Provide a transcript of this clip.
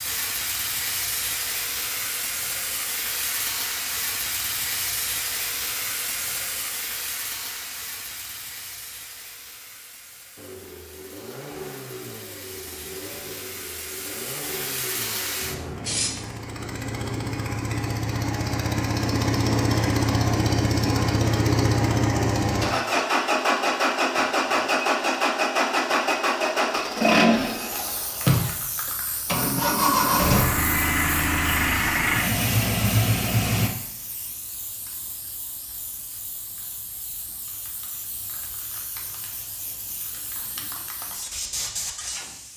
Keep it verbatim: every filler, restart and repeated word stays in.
(no speech)